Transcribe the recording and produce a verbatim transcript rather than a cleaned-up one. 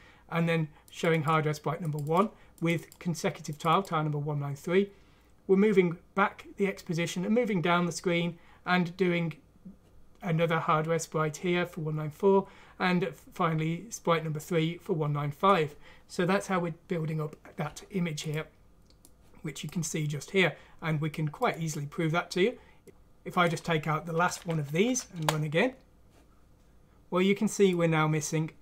and then showing hard address byte number one with consecutive tile, tile number one ninety-three. We're moving back the X position and moving down the screen and doing another hard address byte here for one ninety-four, and finally byte number three for one ninety-five. So that's how we're building up that image here, which you can see just here, and we can quite easily prove that to you. If I just take out the last one of these and run again, well, you can see we're now missing